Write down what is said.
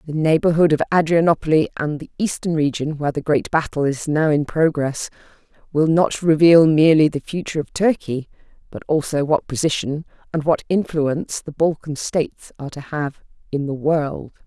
The neighbourhood of Adrianople and the eastern region, where the great battle is now in progress, will not reveal merely the future of Turkey, but also what position and what influence the Balkan states are to have in the world.